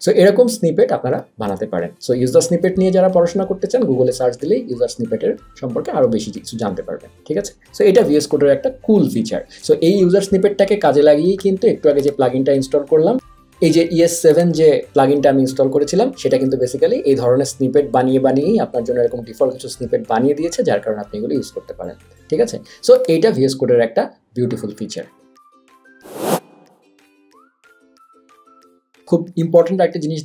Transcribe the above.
So এরকম snippet আপনারা বানাতে পারেন। সো ইউজার স্নিপেট নিয়ে যারা পড়াশোনা করতে চান গুগলে সার্চ দিলেই ইউজার স্নিপেটের সম্পর্কে আরও বেশি কিছু জানতে পারবেন, ঠিক আছে। সো এটা VS Codeর একটা কুল ফিচার। সো এই ইউজার স্নিপেটটাকে কাজে লাগিয়েই কিন্তু একটু আগে যে প্লাগইনটা ইনস্টল করলাম, এই যে ES7 যে প্লাগইনটা আমি ইনস্টল করেছিলাম সেটা কিন্তু বেসিক্যালি এই ধরনের স্নিপেট বানিয়েই আপনার জন্য এরকম ডিফল্ট কিছু স্নিপেট বানিয়ে দিয়েছে, যার কারণে আপনি এগুলো ইউজ করতে পারেন, ঠিক আছে। সো এইটা VS Codeর একটা বিউটিফুল ফিচার। খুব ইম্পর্টেন্ট একটা জিনিস